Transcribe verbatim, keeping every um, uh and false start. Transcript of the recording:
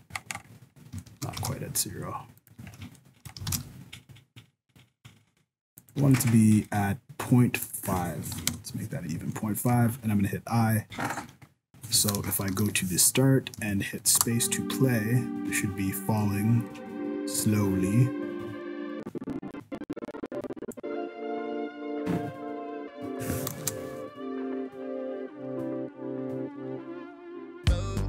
Not quite at zero. I want it to be at zero point five. Let's make that even zero point five, and I'm going to hit I. So if I go to the start and hit space to play, it should be falling slowly.